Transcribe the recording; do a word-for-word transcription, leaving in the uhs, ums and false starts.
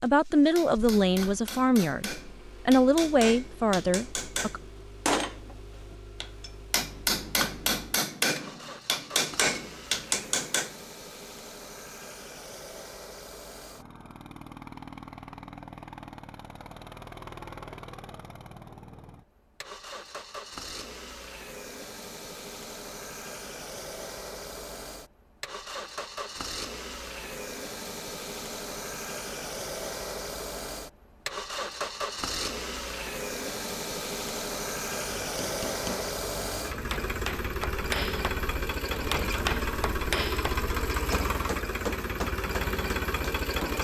About the middle of the lane was a farmyard, and a little way farther, a